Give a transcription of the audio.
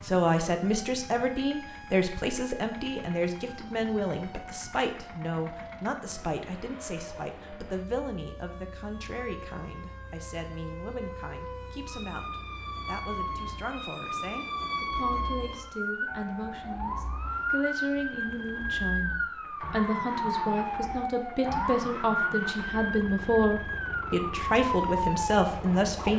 So I said, Mistress Everdeen, there's places empty and there's gifted men willing, but the spite, no, not the spite, I didn't say spite, but the villainy of the contrary kind, I said, meaning womankind, keeps them out. That wasn't too strong for her, say? The pond lay still and motionless, glittering in the moonshine, and the hunter's wife was not a bit better off than she had been before. He had trifled with himself and thus fainted.